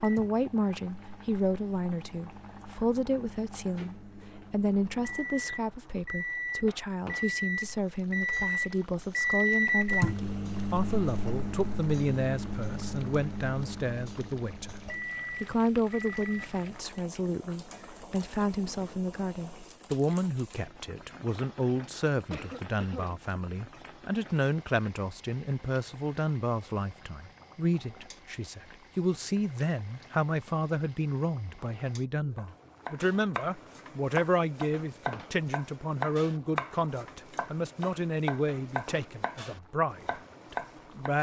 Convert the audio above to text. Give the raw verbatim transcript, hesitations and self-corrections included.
On the white margin he wrote a line or two, folded it without sealing, and then entrusted this scrap of paper to a child who seemed to serve him in the capacity both of scullion and lackey. Arthur Lovell took the millionaire's purse and went downstairs with the waiter. He climbed over the wooden fence resolutely and found himself in the garden. The woman who kept it was an old servant of the Dunbar family, and had known Clement Austin in Percival Dunbar's lifetime. "Read it," she said. "You will see then how my father had been wronged by Henry Dunbar. But remember, whatever I give is contingent upon her own good conduct, and must not in any way be taken as a bribe.